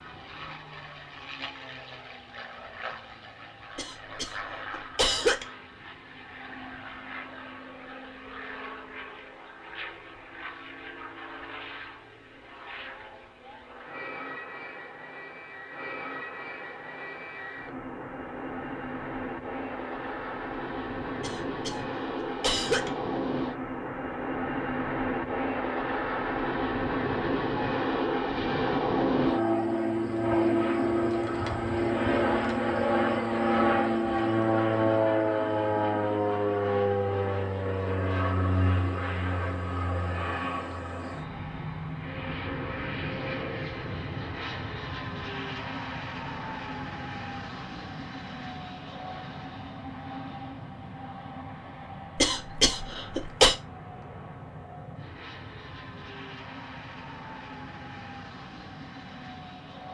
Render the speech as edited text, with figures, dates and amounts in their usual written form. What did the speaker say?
(no speech)